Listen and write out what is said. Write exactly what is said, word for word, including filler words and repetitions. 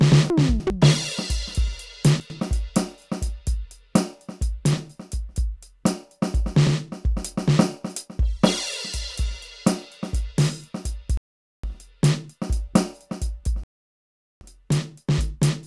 (no speech)